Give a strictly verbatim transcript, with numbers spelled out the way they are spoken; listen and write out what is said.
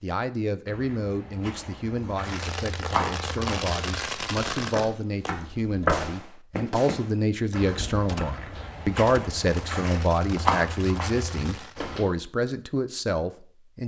The idea of every mode in which the human body is affected by external bodies must involve the nature of the human body and also the nature of the external body. Regard the said external body as actually existing or is present to itself and